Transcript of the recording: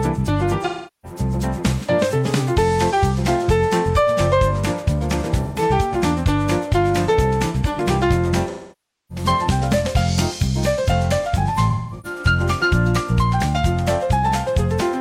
(no speech)